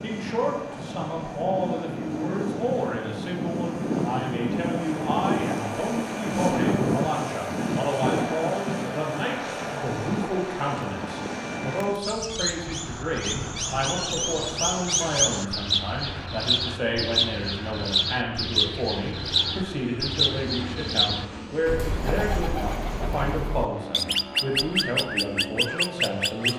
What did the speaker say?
Keep short to sum up all in a few words or in a single one. I may tell you I am Don Quixote Malacha, otherwise called the Knight of Rueful Countenance. Although self-praise is degrading, I must perforce found my own sometimes, that is to say, when there is no one at hand to do it for me, proceeded until they reached a town where there could not find a false with whose help the unfortunate Samson was